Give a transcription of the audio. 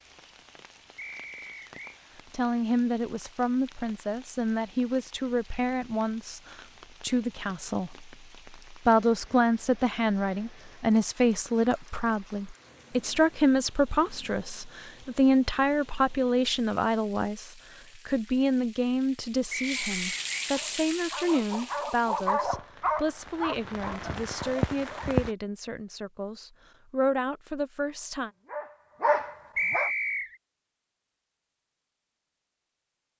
telling him that it was from the princess, and that he was to repair at once to the castle. Baldos glanced at the handwriting, and his face lit up proudly. It struck him as preposterous that the entire population of Edelweiss could be in the game to deceive him. That same afternoon, Baldos, blissfully ignorant of the stir he had created in certain circles, rode out for the first time